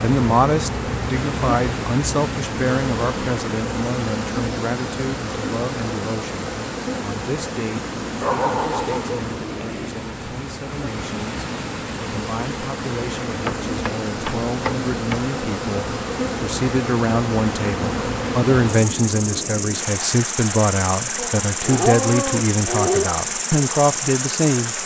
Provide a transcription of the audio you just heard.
Then the modest, dignified, unselfish bearing of our President among them turned gratitude into love and devotion. On this date, 32 statesmen representing 27 nations, the combined population of which is more than 1,200 million people, were seated around one table. Other inventions and discoveries have since been brought out that are too deadly to even talk about. Pencroft did the same.